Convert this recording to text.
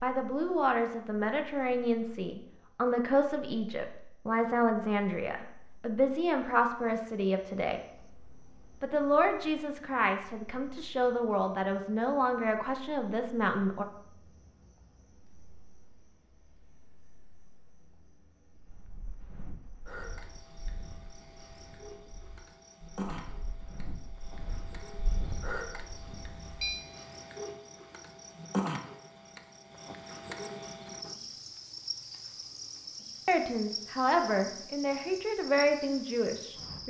By the blue waters of the Mediterranean Sea, on the coast of Egypt, lies Alexandria, a busy and prosperous city of today. But the Lord Jesus Christ had come to show the world that it was no longer a question of this mountain or Samaritans, however, in their hatred of everything Jewish,